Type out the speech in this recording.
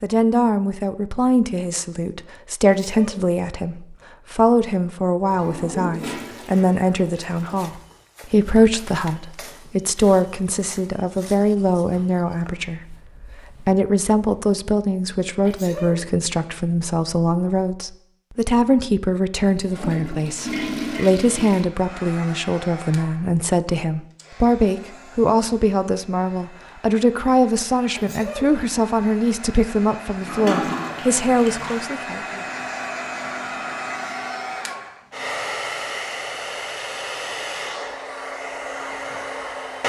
The gendarme, without replying to his salute, stared attentively at him, followed him for a while with his eyes, and then entered the town hall. He approached the hut. Its door consisted of a very low and narrow aperture, and it resembled those buildings which road laborers construct for themselves along the roads. The tavern keeper returned to the fireplace, laid his hand abruptly on the shoulder of the man, and said to him. Barbaik, who also beheld this marvel, uttered a cry of astonishment and threw herself on her knees to pick them up from the floor. His hair was closely cut.